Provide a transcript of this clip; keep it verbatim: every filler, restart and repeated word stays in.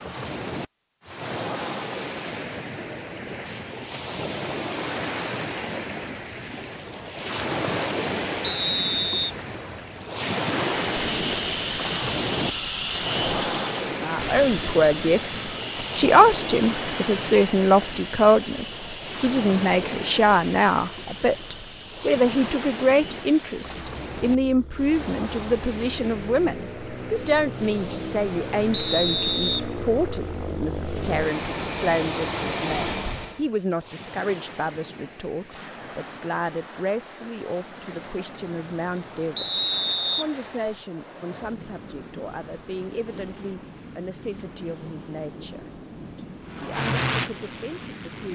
Own queer gifts. She asked him with a certain lofty coldness. He didn't make her shy now a bit, whether he took a great interest in the improvement of the position of women. "You don't mean to say you ain't going to be supportive?" Missus Tarrant exclaimed with dismay. He was not discouraged by this retort, but glided gracefully off to the question of Mount Desert, conversation on some subject or other being evidently a necessity of his nature. He undertook a defence of the